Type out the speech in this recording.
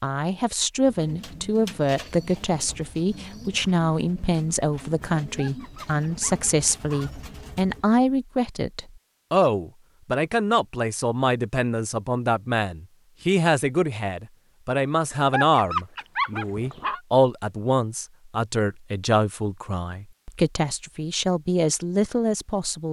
I have striven to avert the catastrophe which now impends over the country, unsuccessfully, and I regret it. Oh, but I cannot place all my dependence upon that man. He has a good head, but I must have an arm. Louis, all at once, uttered a joyful cry. Catastrophe shall be as little as possible